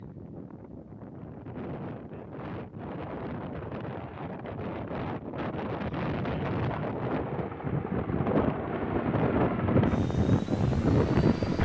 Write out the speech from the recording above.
(no speech)